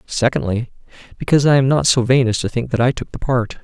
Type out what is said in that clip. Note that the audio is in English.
Secondly, because I am not so vain as to think that I took the part.